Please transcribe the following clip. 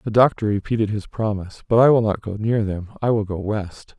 The doctor repeated his promise. "But I will not go near them. I will go west."